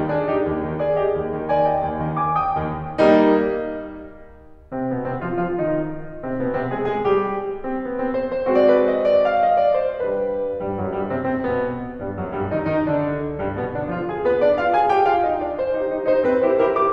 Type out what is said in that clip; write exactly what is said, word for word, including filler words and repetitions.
(no speech)